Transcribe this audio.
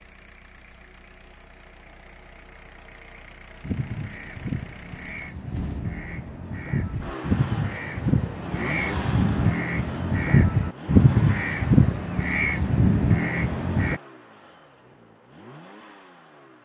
(no speech)